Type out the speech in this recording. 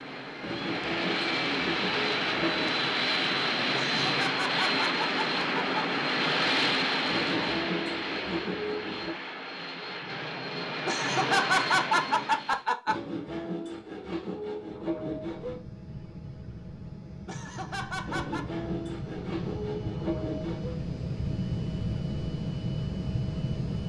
(no speech)